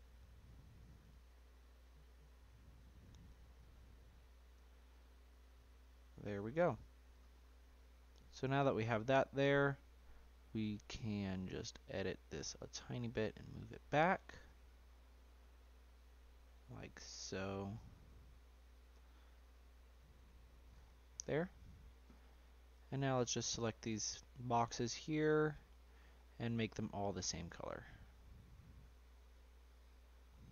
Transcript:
There we go. So now that we have that there, we can just edit this a tiny bit and move it back, like so. There. And now let's just select these boxes here and make them all the same color.